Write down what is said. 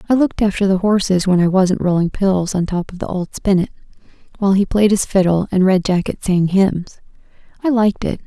I looked after the horses when I wasn't rolling pills on top of the old spinet, while he played his fiddle and Red Jacket sang hymns. I liked it.